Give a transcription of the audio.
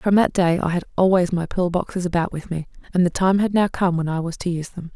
From that day I had always my pillboxes about with me, and the time had now come when I was to use them.